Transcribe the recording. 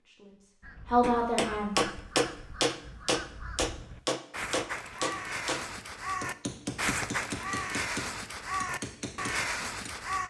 held out their hand.